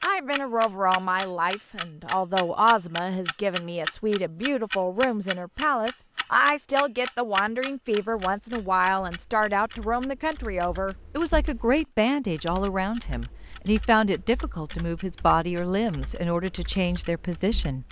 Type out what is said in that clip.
I've been a rover all my life, and although Ozma has given me a suite of beautiful rooms in her palace, I still get the wandering fever once in a while and start out to roam the country over." It was like a great bandage all around him, and he found it difficult to move his body or limbs in order to change their position.